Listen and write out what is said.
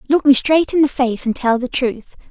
Look me straight in the face and tell the truth.